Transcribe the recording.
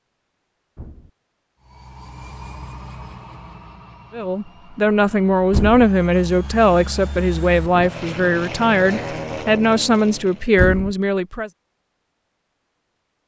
Still, though nothing more was known of him at his hotel except that his way of life was very retired, had no summons to appear, and was merely present.